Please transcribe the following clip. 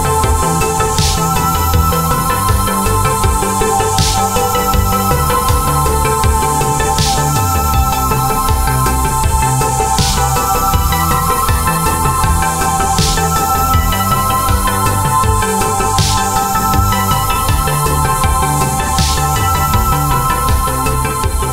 (no speech)